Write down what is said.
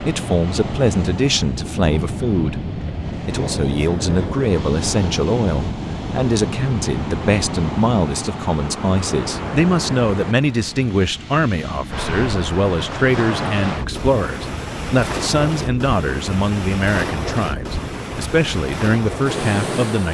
It forms a pleasant addition to flavor food. It also yields an agreeable essential oil, and is accounted the best and mildest of common spices. They must know that many distinguished army officers, as well as traders and explorers, left sons and daughters among the American tribes, especially during the first half of the